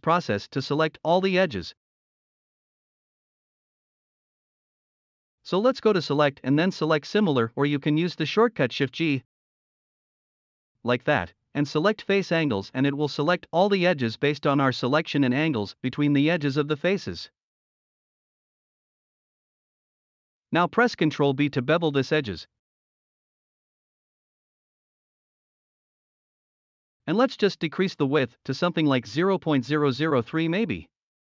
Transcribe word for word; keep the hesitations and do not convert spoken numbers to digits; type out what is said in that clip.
process to select all the edges. So let's go to select and then select similar, or you can use the shortcut Shift G. Like that, and select face angles, and it will select all the edges based on our selection and angles between the edges of the faces. Now press Control B to bevel this edges. And let's just decrease the width to something like zero point zero zero three maybe.